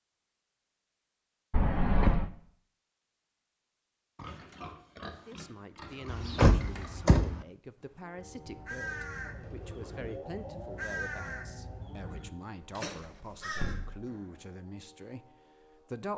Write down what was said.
This might be an unusually small egg of the parasitic bird, which was very plentiful thereabouts. Which might offer a possible clue to the mystery. The